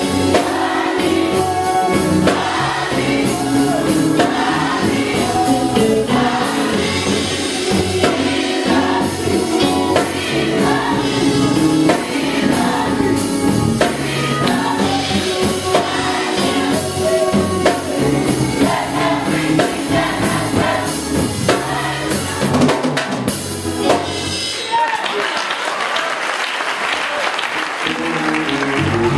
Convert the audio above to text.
(no speech)